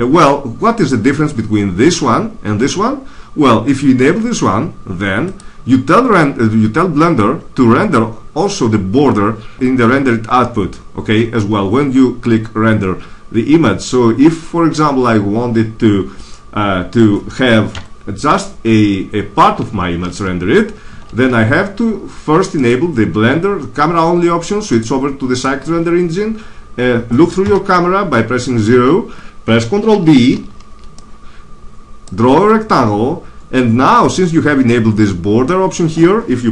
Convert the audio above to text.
Well, what is the difference between this one and this one? Well, if you enable this one, then you tell Blender to render also the border in the rendered output, okay, as well, when you click render the image. So if, for example, I wanted to have just a part of my image rendered, then I have to first enable the Blender camera only option, switch over to the Scikit render engine, look through your camera by pressing 0, press Ctrl B, draw a rectangle, and now since you have enabled this border option here, if you